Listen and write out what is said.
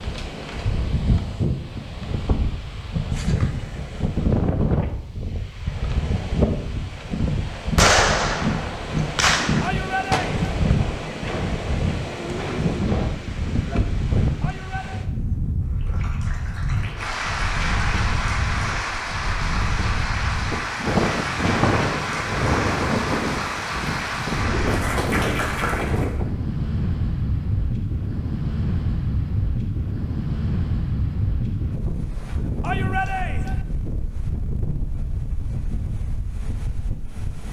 Are you ready?